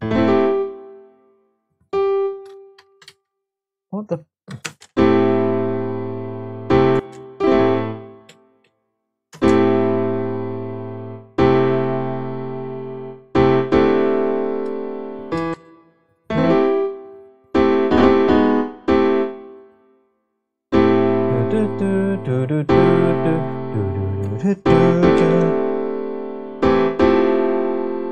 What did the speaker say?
What the?